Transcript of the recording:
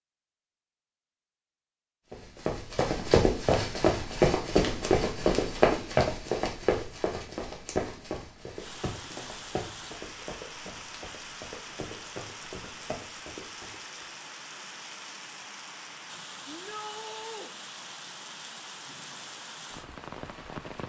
(no speech)